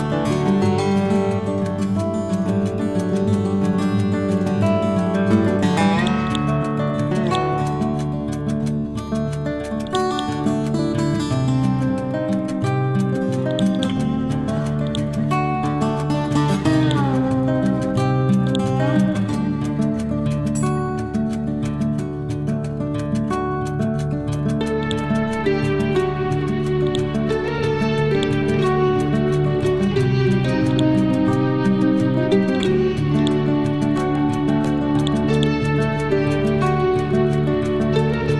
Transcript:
(no speech)